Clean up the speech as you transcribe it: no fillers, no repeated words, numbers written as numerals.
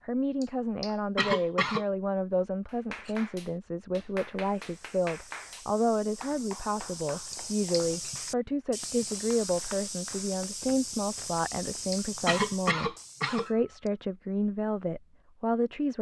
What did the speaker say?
Her meeting Cousin Anne on the way was merely one of those unpleasant coincidences with which life is filled, although it is hardly possible, usually, for two such disagreeable persons to be on the same small spot at the same precise moment. A great stretch of green velvet, while the trees